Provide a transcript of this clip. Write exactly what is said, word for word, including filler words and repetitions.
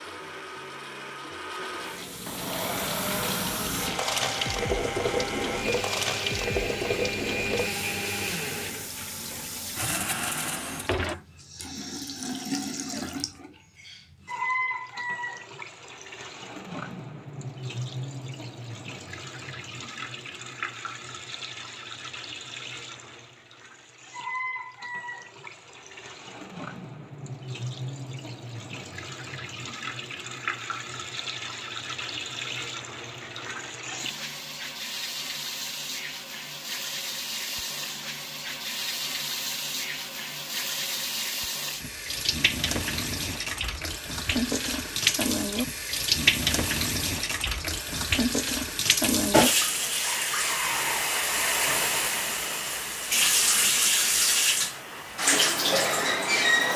(no speech)